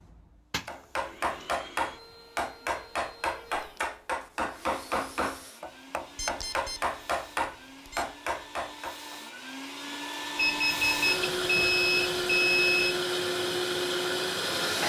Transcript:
(no speech)